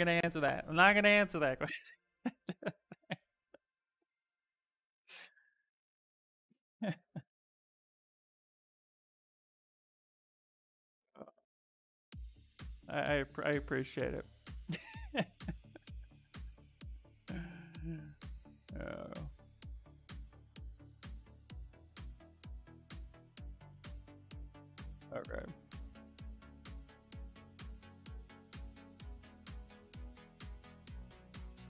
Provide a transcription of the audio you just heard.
going to answer that. I'm not going to answer that question. I appreciate it. Okay.